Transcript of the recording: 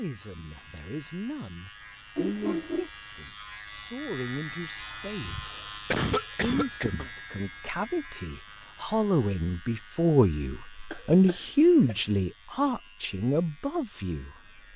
reason there is none. Only distance soaring into space. Infinite concavity hollowing before you and hugely arching above you.